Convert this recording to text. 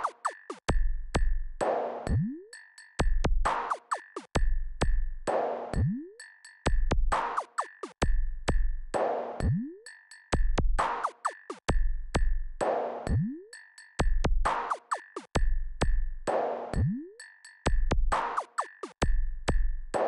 (no speech)